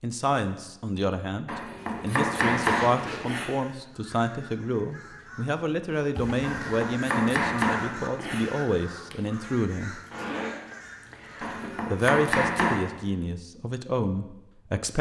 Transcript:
In science, on the other hand, in history so far as it conforms to scientific rule, we have a literary domain where the imagination may be called to be always an intruder. A very fastidious genius of its own,